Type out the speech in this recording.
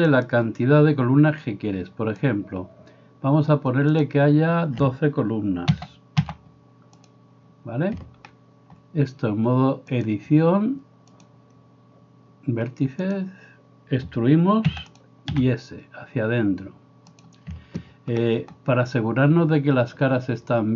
la cantidad de columnas que quieres. Por ejemplo, vamos a ponerle que haya 12 columnas. ¿Vale? Esto en modo edición, vértices, extruimos y ese hacia adentro. Para asegurarnos de que las caras están